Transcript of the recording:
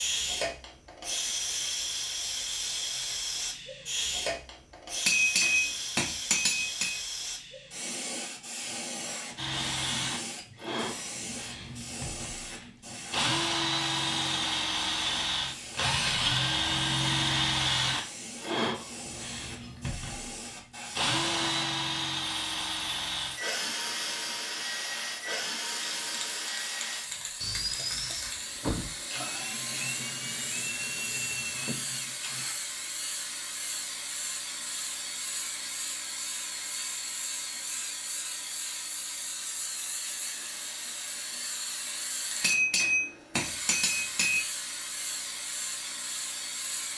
(no speech)